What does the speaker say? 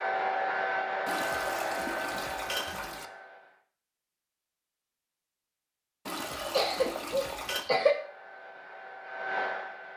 (no speech)